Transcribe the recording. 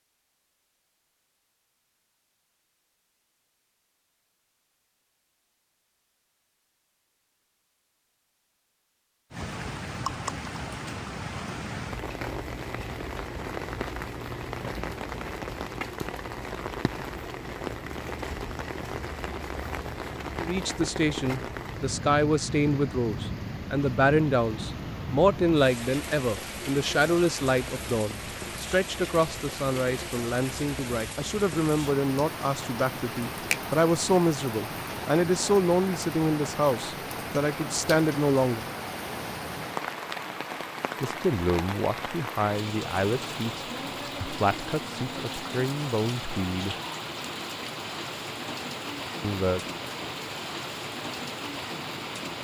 Reached the station, the sky was stained with rose, and the barren downs, more tin-like than ever in the shadowless light of dawn, stretched across the sunrise from Lansing to Brighton. I should have remembered and not asked you back to tea, but I was so miserable, and it is so lonely sitting in this house that I could stand it no longer. Mr. Bloom walked behind the eyelet seat, a flat-cut suit of herringbone tweed.